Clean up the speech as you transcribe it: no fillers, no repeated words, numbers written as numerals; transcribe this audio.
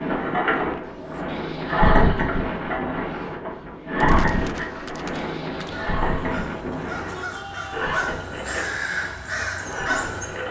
(no speech)